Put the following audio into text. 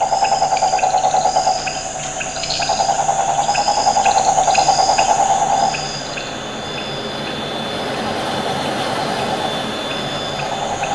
(no speech)